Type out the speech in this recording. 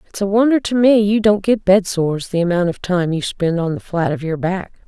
It's a wonder to me you don't get bed sores the amount of time you spend on the flat of your back.